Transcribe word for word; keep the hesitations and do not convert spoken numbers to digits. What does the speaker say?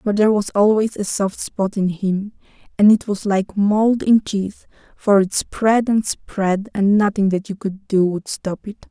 but there was always a soft spot in him, and it was like mold in cheese, for it spread and spread, and nothing that you could do would stop it.